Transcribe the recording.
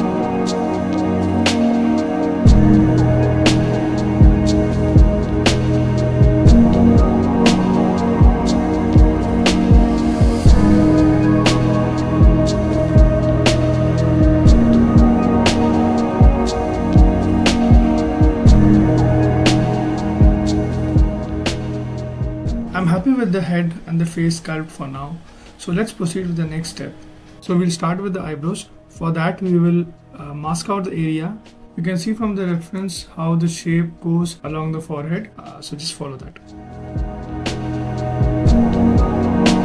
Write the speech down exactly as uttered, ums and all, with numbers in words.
I'm happy with the head and the face sculpt for now, so let's proceed with the next step. So we'll start with the eyebrows. For that we will uh, mask out the area. You can see from the reference how the shape goes along the forehead, uh, so just follow that.